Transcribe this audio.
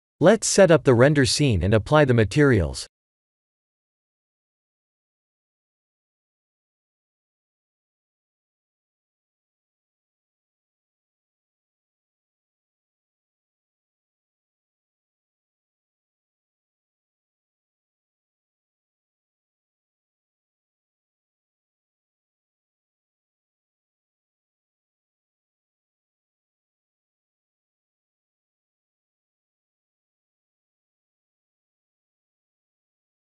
Let's set up the render scene and apply the materials.